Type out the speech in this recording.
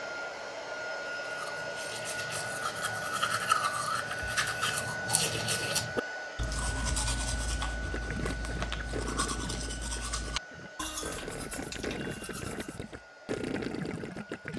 (no speech)